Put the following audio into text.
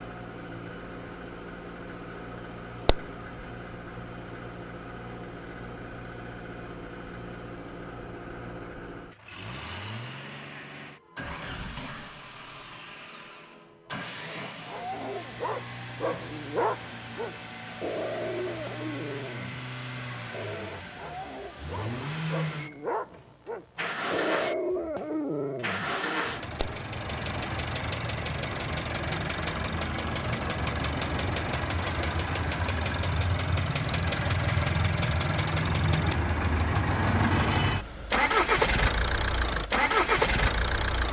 (no speech)